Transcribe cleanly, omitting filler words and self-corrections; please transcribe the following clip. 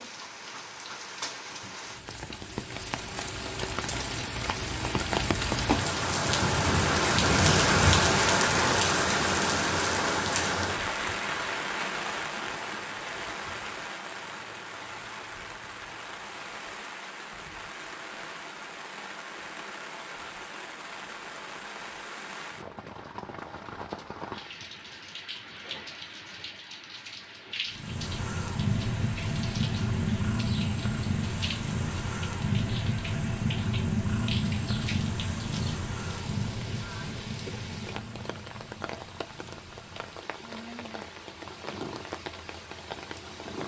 (no speech)